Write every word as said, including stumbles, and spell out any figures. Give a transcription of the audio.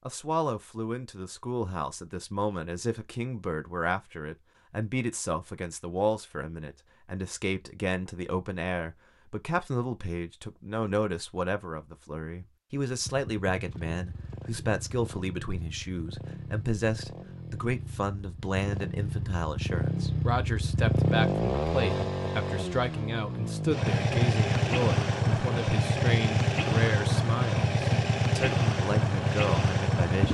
A swallow flew into the schoolhouse at this moment as if a kingbird were after it, and beat itself against the walls for a minute, and escaped again to the open air, but Captain Littlepage took no notice whatever of the flurry. He was a slightly ragged man, who spat skillfully between his shoes, and possessed the great fund of bland and infantile assurance. Roger stepped back from the plate after striking out and stood there gazing at Roy with one of his strange, rare smiles. A certain enlightened girl hunted by vision